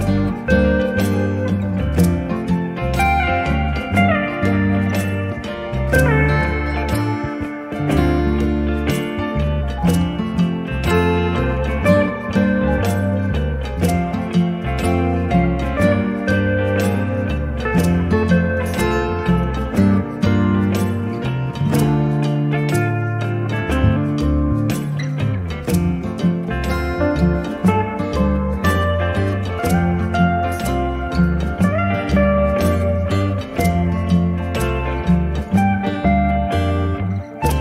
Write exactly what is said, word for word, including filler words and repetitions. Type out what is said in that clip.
(no speech)